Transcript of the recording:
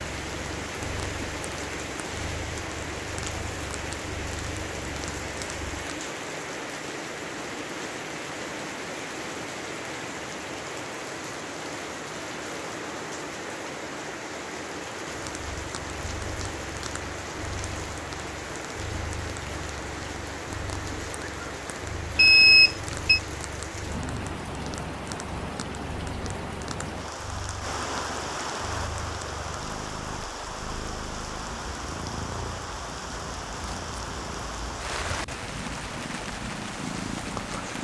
(no speech)